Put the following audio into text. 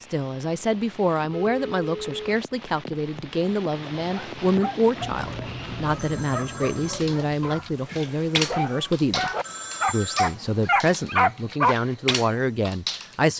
Still, as I said before, I am aware that my looks are scarcely calculated to gain the love of man, woman, or child. Not that it matters greatly, seeing that I am likely to hold very little converse with either. So that presently, looking down into the water again, I